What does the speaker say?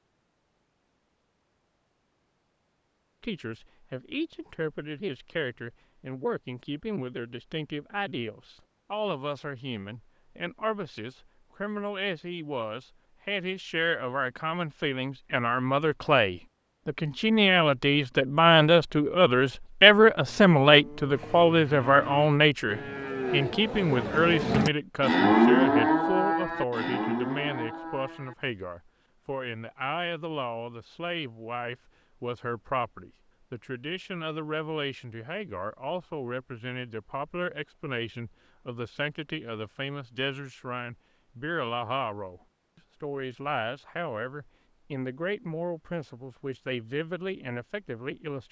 Teachers have each interpreted his character and work in keeping with their distinctive ideals. All of us are human, and Arbaces, criminal as he was, had his share of our common feelings and our mother clay. The congenialities that bind us to others ever assimilate to the qualities of our own nature. In keeping with early Semitic customs, Sarah had full authority to demand the expulsion of Hagar, for in the eye of the law, the slave wife was her property. The tradition of the revelation to Hagar also represented the popular explanation of the sanctity of the famous desert shrine Bir Lahai. Stories lies, however, in the great moral principles which they vividly and effectively illustrate.